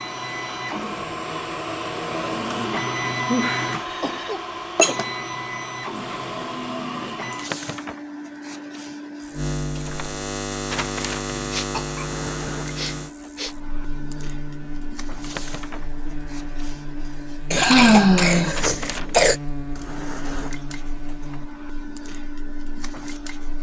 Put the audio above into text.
(no speech)